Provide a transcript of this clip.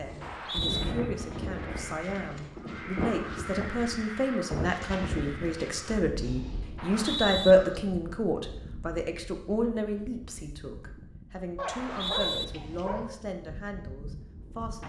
In his curious account of Siam, relates that a person famous in that country for his dexterity used to divert the king in court by the extraordinary leaps he took, having 2 umbrellas with long, slender handles fastened